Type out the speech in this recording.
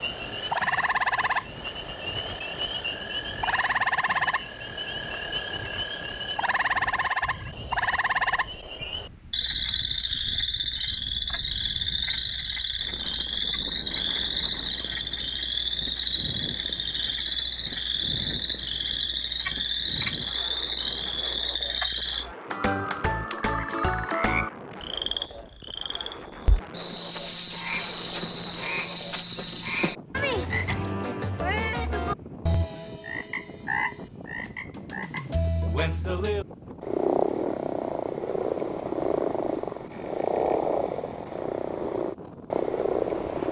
When's the little